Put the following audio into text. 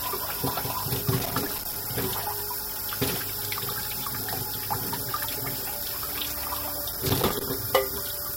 (no speech)